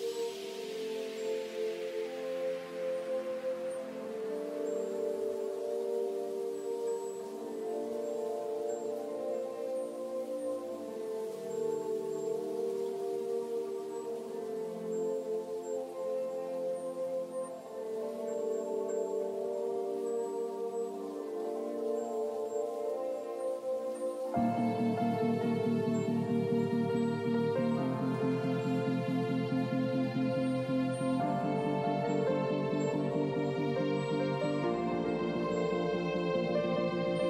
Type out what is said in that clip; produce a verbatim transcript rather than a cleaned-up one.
(no speech)